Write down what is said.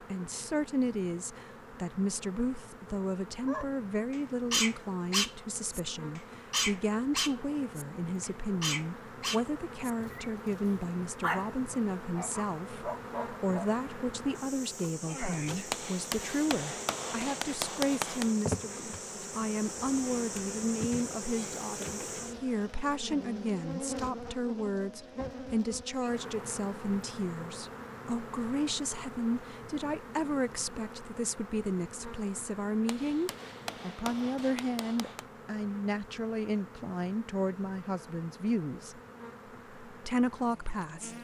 and certain it is that Mr. Booth, though of a temper very little inclined to suspicion, began to waver in his opinion whether the character given by Mr. Robinson of himself, or that which the others gave of him, was the truer. I have disgraced him, Mr. Booth. I am unworthy the name of his daughter. Here passion again stopped her words and discharged itself in tears. Oh, gracious heaven, did I ever expect that this would be the next place of our meeting? Upon the other hand, I'm naturally inclined toward my husband's views. 10 o'clock passed.